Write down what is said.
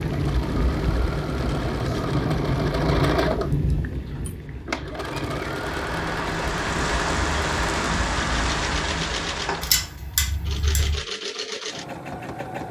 (no speech)